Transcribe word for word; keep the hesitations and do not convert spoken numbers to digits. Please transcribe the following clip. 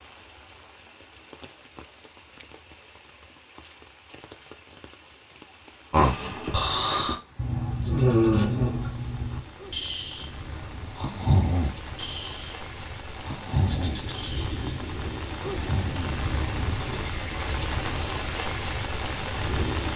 (no speech)